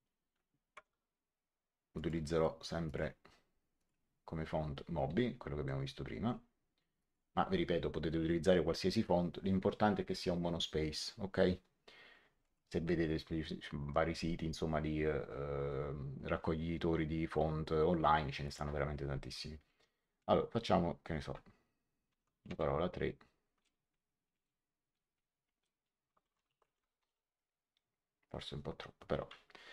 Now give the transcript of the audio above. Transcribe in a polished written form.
utilizzerò sempre come font Mobi, quello che abbiamo visto prima, ma vi ripeto, potete utilizzare qualsiasi font, l'importante è che sia un monospace, ok? Se vedete vari siti, insomma, di raccoglitori di font online, ce ne stanno veramente tantissimi. Allora, facciamo, che ne so, la parola 3. Forse un po' troppo, però.